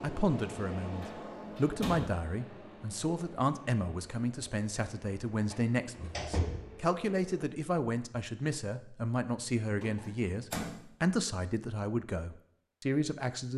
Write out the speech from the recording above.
I pondered for a moment, looked at my diary and saw that Aunt Emma was coming to spend Saturday to Wednesday next with us, calculated that if I went I should miss her and might not see her again for years, and decided that I would go. Series of accidents